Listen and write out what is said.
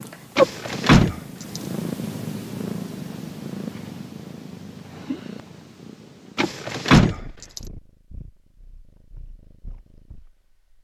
(no speech)